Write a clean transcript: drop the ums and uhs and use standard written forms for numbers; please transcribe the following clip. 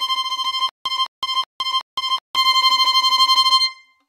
(no speech)